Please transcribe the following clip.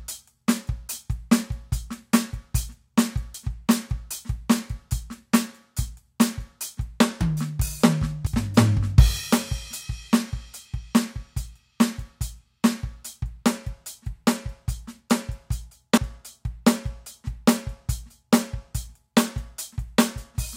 (no speech)